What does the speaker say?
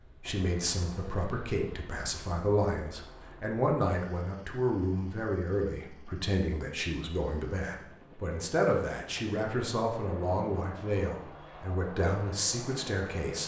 She made some of the proper cake to pacify the lions, and one night went up to her room very early, pretending that she was going to bed. But instead of that she wrapped herself in a long white veil, and went down a secret staircase